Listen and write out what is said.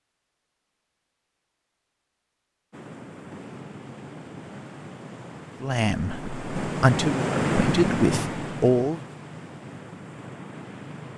Lamb, until you are acquainted with all